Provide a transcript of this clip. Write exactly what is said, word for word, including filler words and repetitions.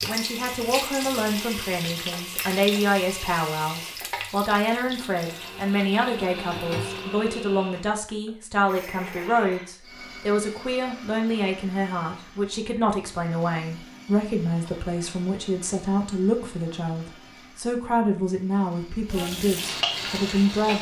when she had to walk home alone from prayer meetings and A V I S powwows, while Diana and Fred, and many other gay couples, loitered along the dusky, starlit country roads, there was a queer, lonely ache in her heart, which she could not explain away. Recognised the place from which he had set out to look for the child. So crowded was it now with people and goods that had been dragged